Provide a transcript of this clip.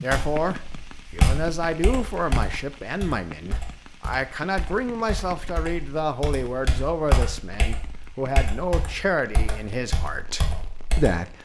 Therefore, even as I do for my ship and my men, I cannot bring myself to read the holy words over this man who had no charity in his heart. That